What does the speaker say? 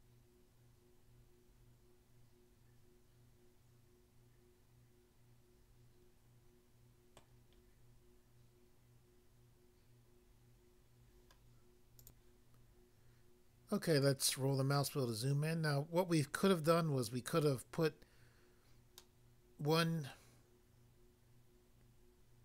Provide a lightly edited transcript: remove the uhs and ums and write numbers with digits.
Okay, let's roll the mouse wheel to zoom in. Now, what we could have done was we could have put one